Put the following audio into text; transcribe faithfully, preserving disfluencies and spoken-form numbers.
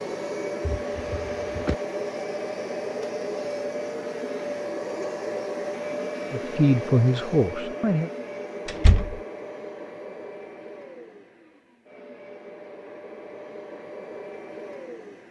A feed for his horse.